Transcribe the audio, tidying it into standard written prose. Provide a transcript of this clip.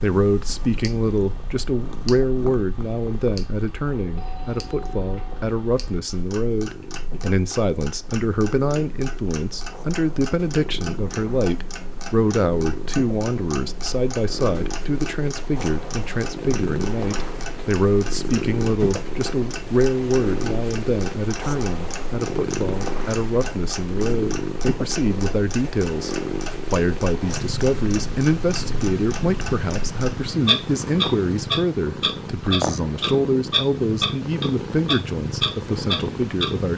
They rode, speaking little, just a rare word now and then, at a turning, at a footfall, at a roughness in the road, and in silence, under her benign influence, under the benediction of her light, rode our two wanderers side by side through the transfigured and transfiguring night. They rode, speaking little, just a rare word now and then, at a turning, at a footfall, at a roughness in the road. They proceed with our details. Fired by these discoveries, an investigator might perhaps have pursued his inquiries further, to bruises on the shoulders, elbows, and even the finger joints of the central figure of our